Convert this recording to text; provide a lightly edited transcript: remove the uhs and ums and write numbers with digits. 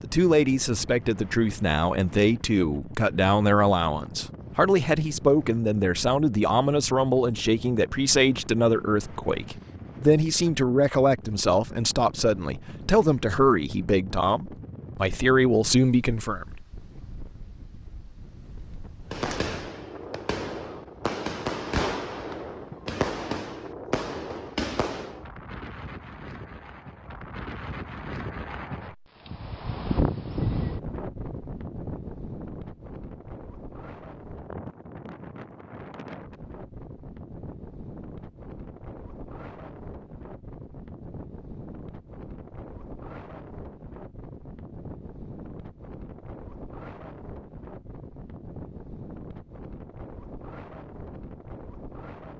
The two ladies suspected the truth now, and they, too, cut down their allowance. Hardly had he spoken than there sounded the ominous rumble and shaking that presaged another earthquake. Then he seemed to recollect himself and stopped suddenly. "Tell them to hurry," he begged Tom. "My theory will soon be confirmed."